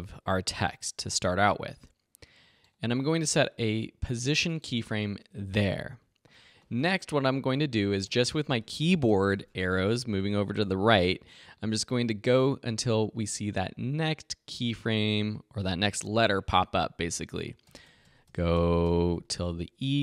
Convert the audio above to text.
our text to start out with. And I'm going to set a position keyframe there. Next, what I'm going to do is just with my keyboard arrows moving over to the right, I'm just going to go until we see that next keyframe or that next letter pop up, basically. Go till the E